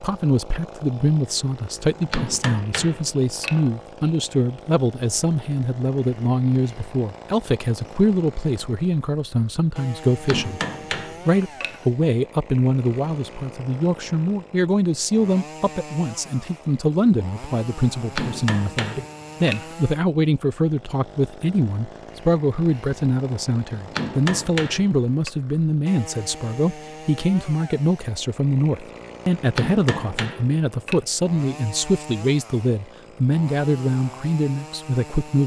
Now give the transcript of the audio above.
The coffin was packed to the brim with sawdust, tightly pressed down. The surface lay smooth, undisturbed, leveled as some hand had leveled it long years before. Elphick has a queer little place where he and Cardlestone sometimes go fishing. Right away up in one of the wildest parts of the Yorkshire moor. We are going to seal them up at once and take them to London, replied the principal person in authority. Then, without waiting for further talk with anyone, Spargo hurried Breton out of the cemetery. Then this fellow Chamberlain must have been the man, said Spargo. He came to Market Milcaster from the north. And at the head of the coffin, a man at the foot suddenly and swiftly raised the lid. The men gathered round, craned their necks with a quick movement.